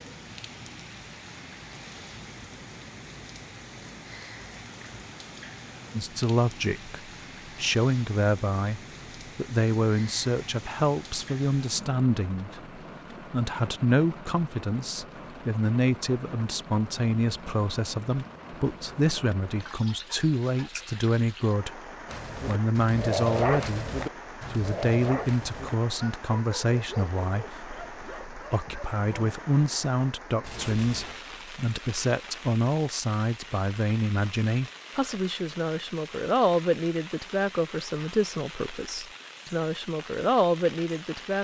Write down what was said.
to logic, showing thereby that they were in search of helps for the understanding, and had no confidence in the native and spontaneous process of them. But this remedy comes too late to do any good, when the mind is already, through the daily intercourse and conversation of life, occupied with unsound doctrines and beset on all sides by vain imagination. Possibly she was not a smoker at all, but needed the tobacco for some medicinal purpose.